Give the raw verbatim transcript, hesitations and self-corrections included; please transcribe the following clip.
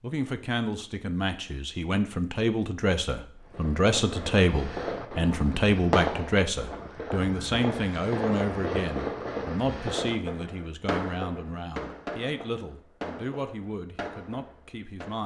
Looking for candlestick and matches, he went from table to dresser, from dresser to table, and from table back to dresser, doing the same thing over and over again, and not perceiving that he was going round and round. He ate little, and do what he would, he could not keep his mind